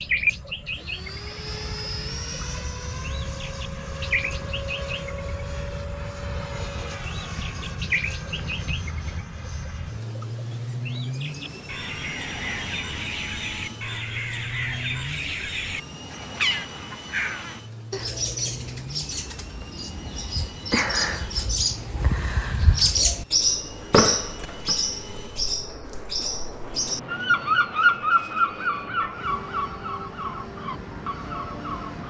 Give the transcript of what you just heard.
(no speech)